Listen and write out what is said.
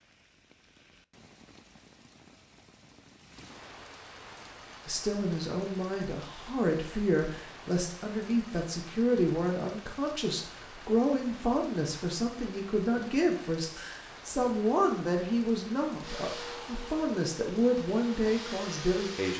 Still in his own mind a horrid fear lest underneath that security were an unconscious, growing fondness for something he could not give, for some one that he was not, a fondness that would one day cause Billy